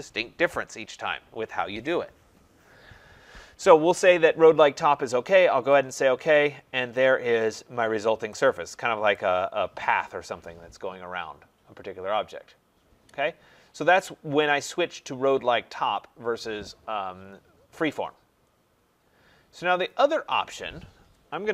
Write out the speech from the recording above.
distinct difference each time with how you do it. So we'll say that road-like top is okay. I'll go ahead and say okay, and there is my resulting surface, kind of like a path or something that's going around a particular object. Okay, so that's when I switch to road-like top versus freeform. So now the other option